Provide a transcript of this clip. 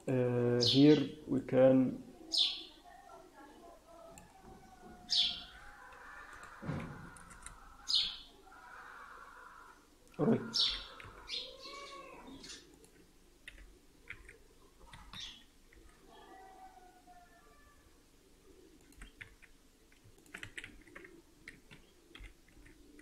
here we can